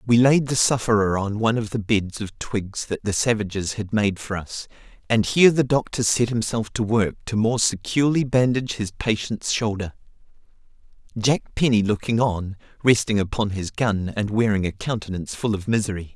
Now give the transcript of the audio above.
We laid the sufferer on one of the beds of twigs that the savages had made for us, and here the doctor set himself to work to more securely bandage his patient's shoulder. Jack Penny looking on, resting upon his gun and wearing a countenance full of misery.